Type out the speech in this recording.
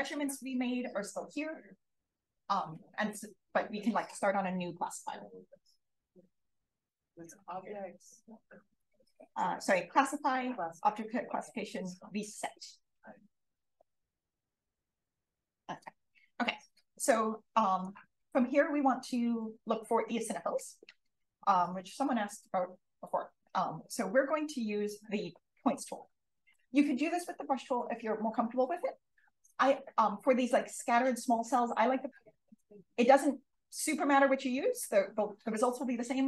measurements we made are still here. But we can like start on a new class file. Objects. Sorry, classify, object classification, reset. Okay. So from here we want to look for eosinophils, which someone asked about before. So we're going to use the points tool. You can do this with the brush tool if you're more comfortable with it. For these like scattered small cells, I like it doesn't super matter what you use. The results will be the same.